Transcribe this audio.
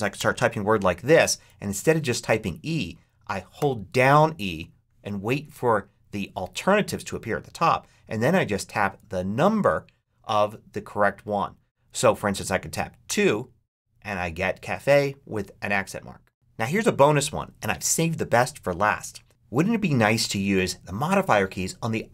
I could start typing a word like this, and instead of just typing E, I hold down E and wait for the alternatives to appear at the top. And then I just tap the number of the correct one. So for instance I could tap 2 and I get cafe with an accent mark. Now here's a bonus one, and I've saved the best for last. Wouldn't it be nice to use the modifier keys on the